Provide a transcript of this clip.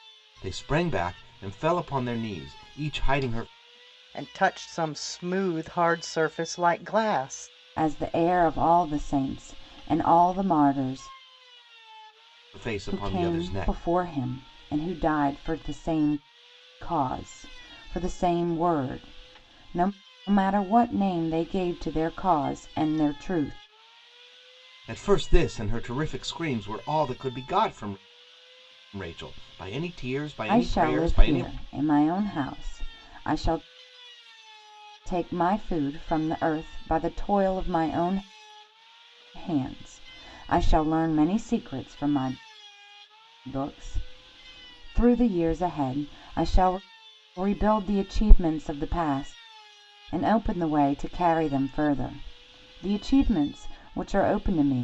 They sprang back and fell upon their knees, each hiding her, and touched some smooth, hard surface like glass, as the air of all the saints and all the martyrs face upon the other's neck before him, and who died for the same cause, for the same word, no matter what name they gave to their cause and their truth. At first this and her terrific screams were all that could be got from Rachel. By any tears, by any prayers, by any... I shall live here in my own house. I shall take my food from the earth by the toil of my own hands. I shall learn many secrets from my books. Through the years ahead, I shall rebuild the achievements of the past and open the way to carry them further. The achievements which are open to me